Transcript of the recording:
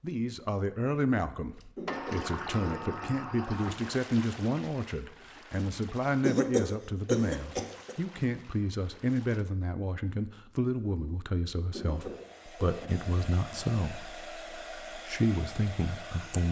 These are the early Malcolm. It's a turnip that can't be produced except in just one orchard, and the supply never is up to the demand. You can't please us any better than that, Washington. The little woman will tell you so herself. But it was not so. She was thinking of only